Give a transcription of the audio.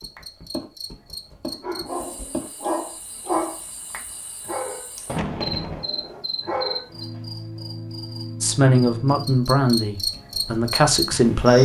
Smelling of mutton brandy, and the cassocks in play.